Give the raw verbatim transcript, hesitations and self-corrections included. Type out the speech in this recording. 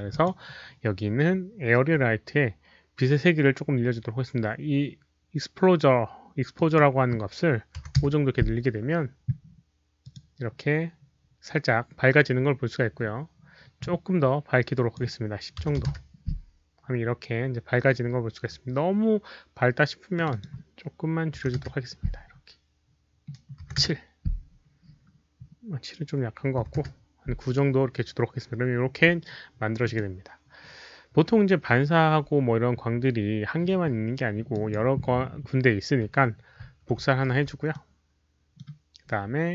그래서 여기는 에어리어 라이트에 빛의 세기를 조금 늘려주도록 하겠습니다. 이 익스플로저, 익스포저라고 하는 값을 오 정도 이렇게 늘리게 되면 이렇게 살짝 밝아지는 걸 볼 수가 있고요. 조금 더 밝히도록 하겠습니다. 십 정도. 그럼 이렇게 이제 밝아지는 걸 볼 수가 있습니다. 너무 밝다 싶으면 조금만 줄여주도록 하겠습니다. 이렇게 칠. 칠은 좀 약한 것 같고 한 구 정도 이렇게 주도록 하겠습니다. 그러면 이렇게 만들어지게 됩니다. 보통 이제 반사하고 뭐 이런 광들이 한 개만 있는 게 아니고 여러 군데 있으니까 복사를 하나 해주고요. 그 다음에